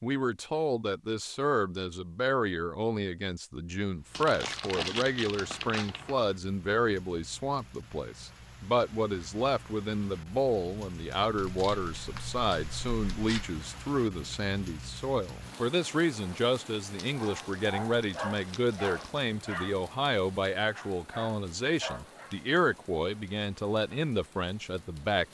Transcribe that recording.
We were told that this served as a barrier only against the June fresh, for the regular spring floods invariably swamp the place. But what is left within the bowl when the outer waters subside soon leaches through the sandy soil. For this reason, just as the English were getting ready to make good their claim to the Ohio by actual colonization, the Iroquois began to let in the French at the back